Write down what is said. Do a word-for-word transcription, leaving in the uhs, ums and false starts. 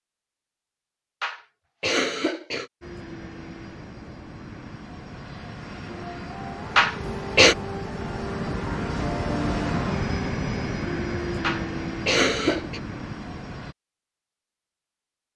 (no speech)